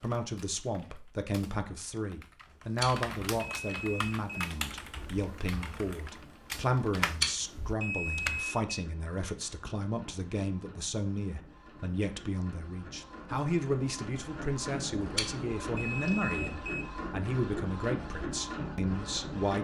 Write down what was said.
From out of the swamp there came a pack of 3, and now about the rocks there grew a maddened, yelping horde, clambering, scrambling, fighting in their efforts to climb up to the game that was so near, and yet beyond their reach. How he had released a beautiful princess who would wait a year for him and then marry him, and he would become a great prince. Why